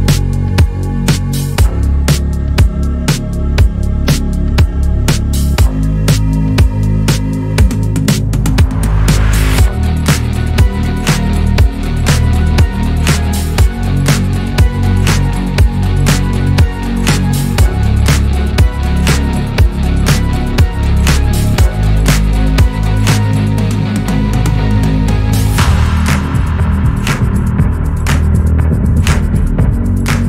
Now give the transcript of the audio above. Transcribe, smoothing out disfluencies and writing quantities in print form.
(no speech)